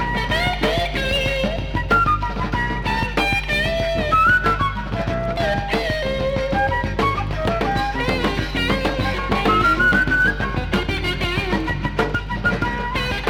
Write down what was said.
(no speech)